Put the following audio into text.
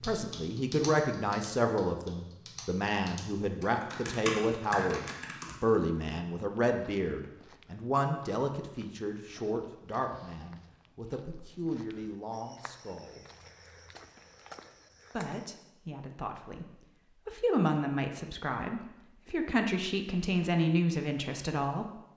Presently he could recognize several of them. The man who had rapped the table at Howard, a burly man with a red beard, and one delicate-featured, short, dark man with a peculiarly long skull. But, he added thoughtfully, a few among them might subscribe, if your country sheet contains any news of interest at all.